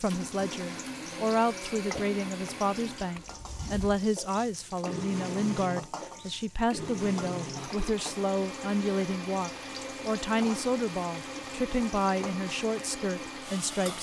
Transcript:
from his ledger, or out through the grating of his father's bank, and let his eyes follow Nina Lingard as she passed the window with her slow, undulating walk, or Tiny Soderball tripping by in her short skirt and striped